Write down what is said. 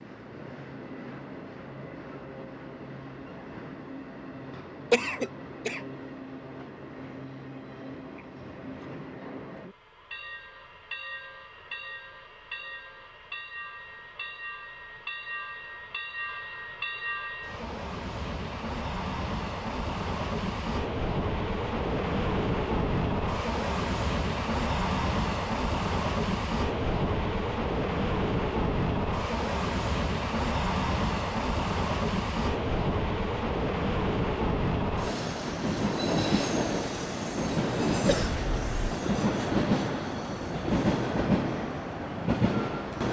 (no speech)